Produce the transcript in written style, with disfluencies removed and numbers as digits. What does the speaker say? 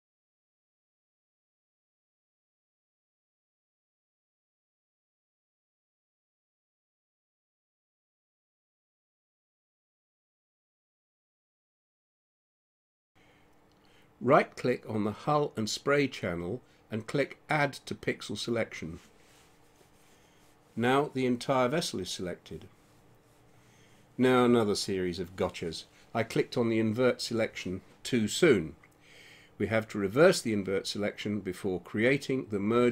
Right-click on the hull and spray channel and click Add to Pixel Selection. Now the entire vessel is selected. Now another series of gotchas. I clicked on the invert selection too soon. We have to reverse the invert selection before creating the merge